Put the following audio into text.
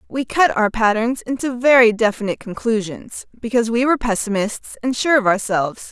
We cut our patterns into very definite conclusions because we were pessimists and sure of ourselves.